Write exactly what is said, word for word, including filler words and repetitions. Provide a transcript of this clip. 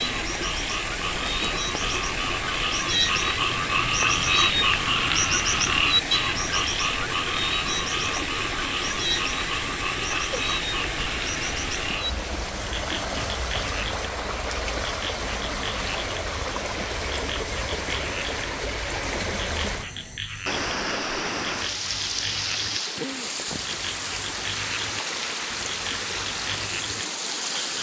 (no speech)